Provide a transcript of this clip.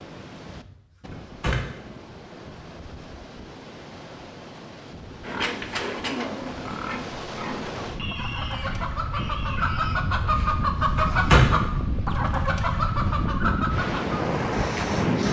(no speech)